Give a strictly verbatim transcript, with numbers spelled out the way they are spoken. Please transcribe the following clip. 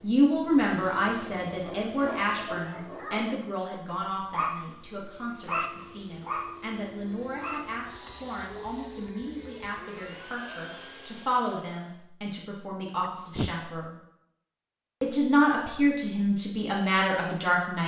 You will remember I said that Edward Ashburn and the girl had gone off that night to a concert at the casino, and that Lenora had asked Florence almost immediately after their departure to follow them and to perform the office of chaperone. It did not appear to him to be a matter of a dark night